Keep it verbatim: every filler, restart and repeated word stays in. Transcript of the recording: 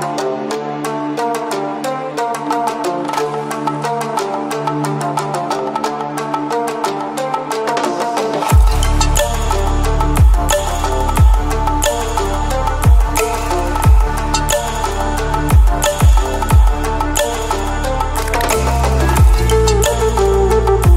(no speech)